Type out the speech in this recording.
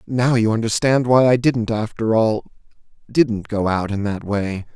Now you understand why I didn't, after all, didn't go out in that way.